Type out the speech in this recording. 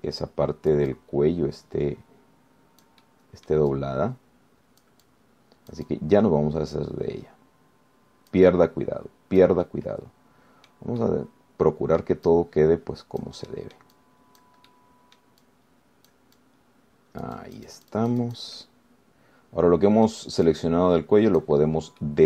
esa parte del cuello esté doblada. Así que ya nos vamos a hacer de ella. Pierda cuidado, pierda cuidado. Vamos a procurar que todo quede pues como se debe. Ahí estamos. Ahora lo que hemos seleccionado del cuello lo podemos